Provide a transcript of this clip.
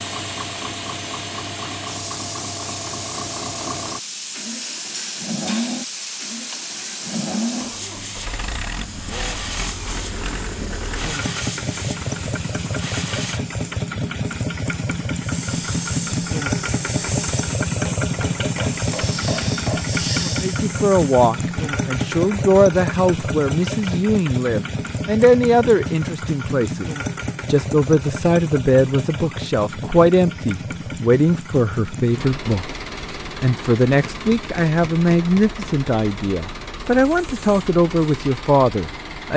For a walk and show Dora the house where Mrs. Ewing lived and any other interesting places. Just over the side of the bed was a bookshelf, quite empty, waiting for her favorite book. And for the next week I have a magnificent idea, but I want to talk it over with your father.